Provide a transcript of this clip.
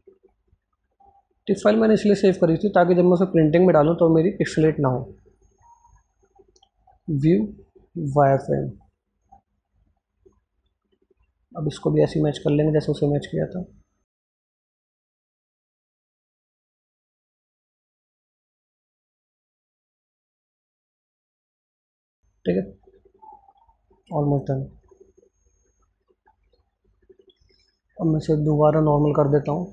टिक file मैंने इसलिए save करी थी ताकि जब मैं उसे प्रिंटिंग में डालूँ तो मेरी पिक्सेलेट ना हो। व्यू वायरफ्रेम, अब इसको भी ऐसे मैच कर लेंगे जैसे उसे मैच किया था। ठीक है, ऑलमोस्ट डन। अब मैं इसे दोबारा नॉर्मल कर देता हूँ।